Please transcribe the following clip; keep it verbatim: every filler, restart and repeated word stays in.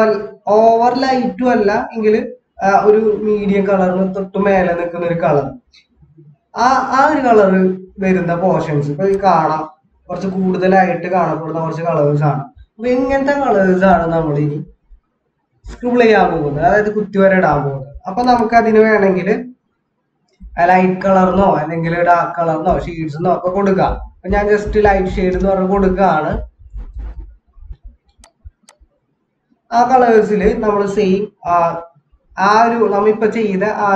Over ലൈറ്റും അല്ല എങ്കിൽ ഒരു മീഡിയം കളറിന് തൊട്ട് മേലെ നിൽക്കുന്ന ഒരു കളർ, ആ ആ ഒരു കളർ വരുന്ന പോർഷൻസ് ഇപ്പൊ കാണാം, കുറച്ച് കൂടുതലായിട്ട് കാണപ്പെടുന്ന കുറച്ച് കളേഴ്സ് ആണ്. അപ്പൊ ഇങ്ങനത്തെ കളേഴ്സ് ആണ് നമ്മൾ ഇനി സ്ക്രിബിൾ ചെയ്യാൻ പോകുന്നത്, അതായത് കുത്തിവര ഇടാൻ പോകുന്നത്. അപ്പൊ നമുക്ക് അതിന് വേണമെങ്കിൽ ലൈറ്റ് കളറിനോ അല്ലെങ്കിൽ ഡാർക്ക് കളറിനോ ഷെയ്ഡ്സിനോ ഒക്കെ കൊടുക്കാം. അപ്പൊ ഞാൻ ജസ്റ്റ് ലൈറ്റ് ഷെയ്ഡ് എന്ന് പറഞ്ഞ് കൊടുക്കുകയാണ്. ആ കളേഴ്സിൽ നമ്മൾ സെയിം ആ ഒരു നമ്മളിപ്പോ ചെയ്ത ആ